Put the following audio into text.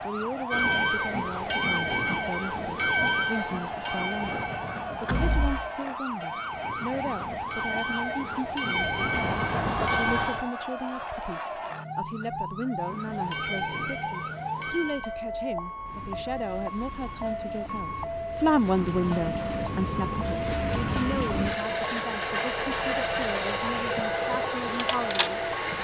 or you're the one who began the icy ice and seldom sleep, winking as the star longeth. But the little ones still wonder, no doubt, that I have made them sneaky weak and tired, that she looks upon the children as puppies. As he leapt at the window, Nana had closed it quickly, too late to catch him, but his shadow had not had time to get out. Slam went the window, and snapped again. Does he know when he taps it and thus, if this completed tale will be his most fascinating holidays,